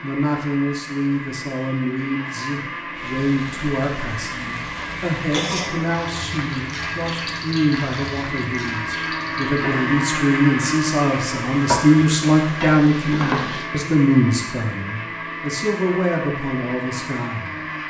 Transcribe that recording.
Monotonously, the solemn reeds wave to our passing. Ahead, the canal sheen, washed green by the water weeds. With a gravy scream and seesaw of sound, the steamer slunk down the canal as the moon spun, a silver web upon all the sky.